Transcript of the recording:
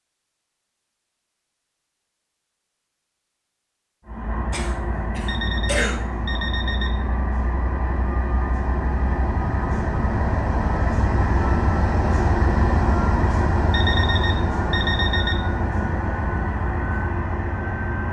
(no speech)